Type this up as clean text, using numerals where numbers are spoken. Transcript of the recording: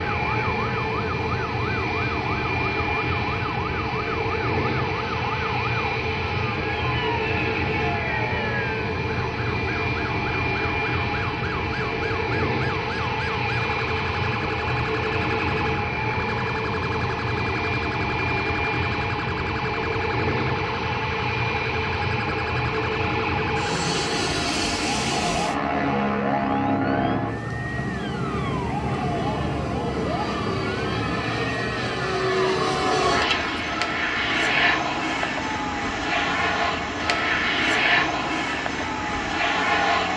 (no speech)